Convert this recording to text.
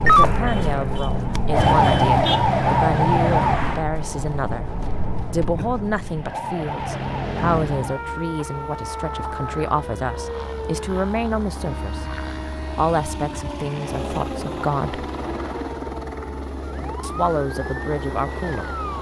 The Campania of Rome is one idea, the banlieue of Paris is another. To behold nothing but fields, houses, or trees in what a stretch of country offers us is to remain on the surface. All aspects of things are thoughts of God. Swallows of the bridge of Arculum